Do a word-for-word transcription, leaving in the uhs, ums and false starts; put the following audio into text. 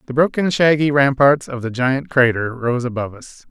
The broken, shaggy ramparts of the giant crater rose above us.